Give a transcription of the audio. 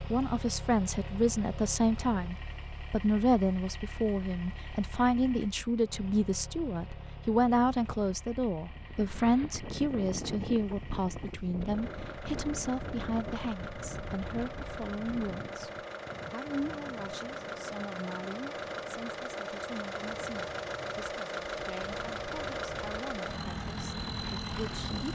One of his friends had risen at the same time, but Noureddin was before him, and finding the intruder to be the steward, he went out and closed the door. The friend, curious to hear what passed between them, hid himself behind the hangings and heard the following words. Harun al-Rashid, son of Mali, sends this letter to Muhammad Sinai, his cousin, bearing a Prophet's Aroma papers, with which he